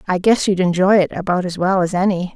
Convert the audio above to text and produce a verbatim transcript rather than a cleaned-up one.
I guess you'd enjoy it about as well as any.